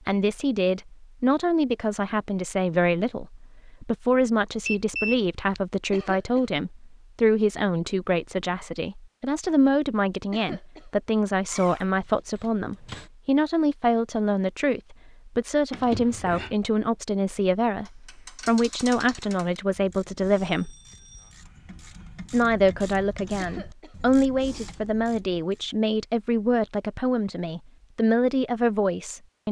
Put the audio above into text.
And this he did, not only because I happened to say very little, but forasmuch as he disbelieved half of the truth I told him, through his own too great sagacity. But as to the mode of my getting in, the things I saw and my thoughts upon them, he not only failed to learn the truth, but certified himself into an obstinacy of error, from which no after-knowledge was able to deliver him. Neither could I look again, only waited for the melody which made every word like a poem to me, the melody of her voice,